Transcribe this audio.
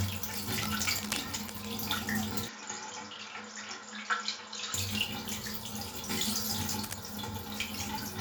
(no speech)